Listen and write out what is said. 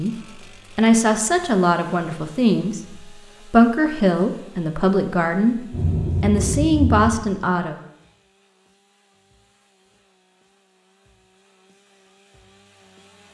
and I saw such a lot of wonderful themes. Bunker Hill and the Public Garden, and the Seeing Boston Auto.